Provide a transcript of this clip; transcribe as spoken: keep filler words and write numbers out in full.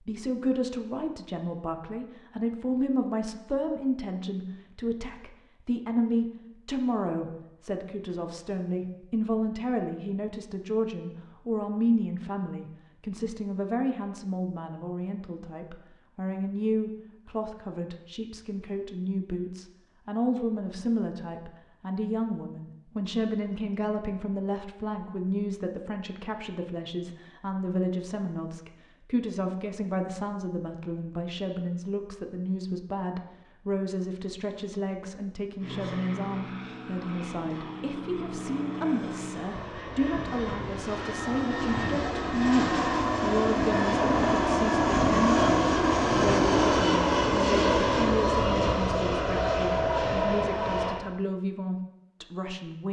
Be so good as to write to General Barclay and inform him of my firm intention to attack the enemy tomorrow, said Kutuzov sternly. Involuntarily he noticed a Georgian or Armenian family, consisting of a very handsome old man of Oriental type, wearing a new cloth-covered sheepskin coat and new boots, an old woman of similar type, and a young woman. When Sherbinin came galloping from the left flank with news that the French had captured the flèches and the village of Semenovsk, Kutuzov, guessing by the sounds of the battle and by Sherbinin's looks that the news was bad, rose as if to stretch his legs, and taking Sherbinin's arm, led him aside. If you have seen amiss, sir, do not allow yourself to say what you don't know. The old gunners that had ceased to attend the peculiar significance to his practical and music does to tableau vivant Russian